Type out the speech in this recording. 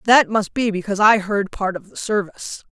That must be because I heard part of the service.